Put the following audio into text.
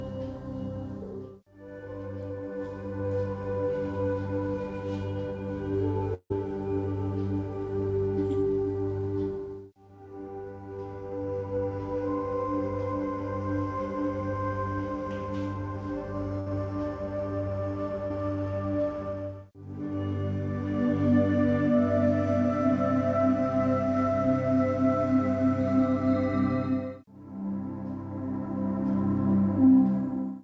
(no speech)